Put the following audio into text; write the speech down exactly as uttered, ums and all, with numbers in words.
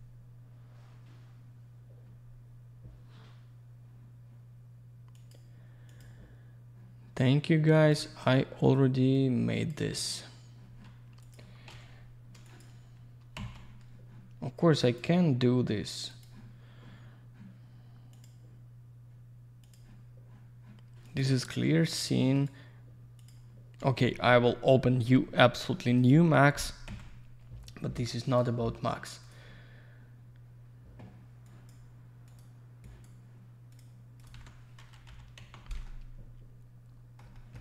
Thank you guys, I already made this. Of course I can do this. This is clear scene. Okay, I will open you absolutely new Max, but this is not about Max.